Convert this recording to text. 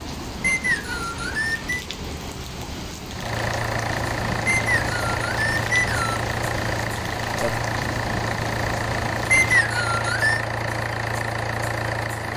(no speech)